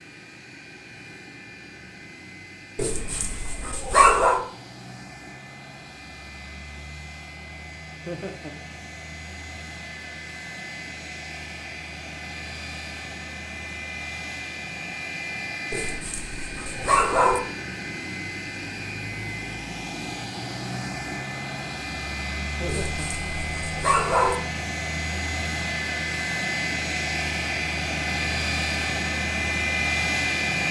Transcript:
(no speech)